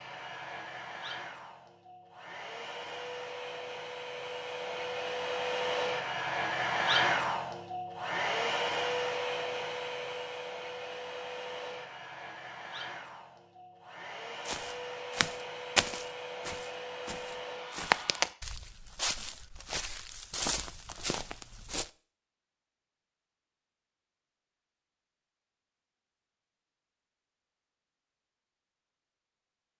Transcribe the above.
(no speech)